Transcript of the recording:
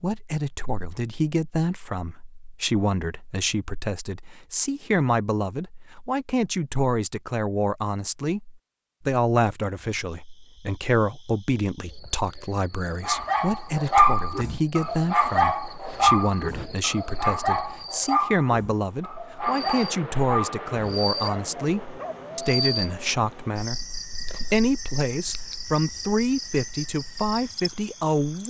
What editorial did he get that from? She wondered as she protested. See here, my beloved, why can't you Tories declare war honestly? They all laughed artificially, and Carol obediently talked libraries. What editorial did he get that from? She wondered as she protested. See here, my beloved, why can't you Tories declare war honestly? Stated in a shocked manner. Any place from $3.50 to $5.50 a